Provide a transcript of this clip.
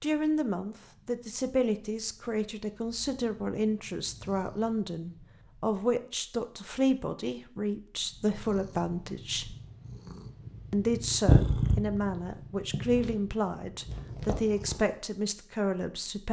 During the month, the Disabilities created a considerable interest throughout London, of which Dr. Fleabody reaped the full advantage, and did so in a manner which clearly implied that he expected Mr. Curelebs to